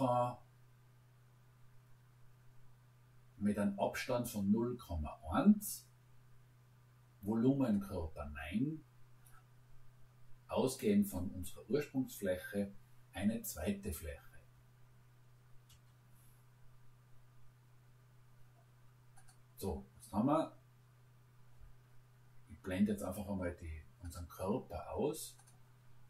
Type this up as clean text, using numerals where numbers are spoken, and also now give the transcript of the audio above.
mit einem Abstand von 0,1, Volumenkörper 9, ausgehend von unserer Ursprungsfläche eine zweite Fläche. So, jetzt haben wir, ich blende jetzt einfach einmal unseren Körper aus